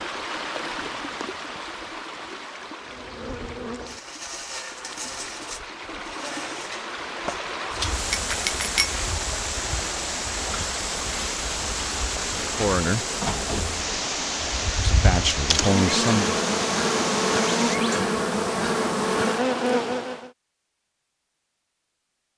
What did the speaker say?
Foreigner. Just a bachelor with only some.